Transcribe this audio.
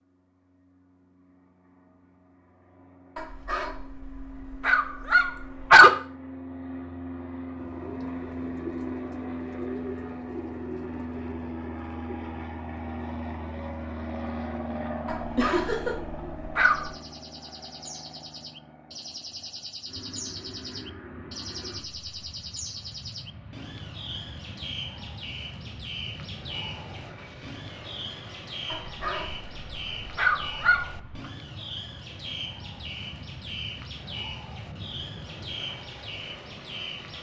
(no speech)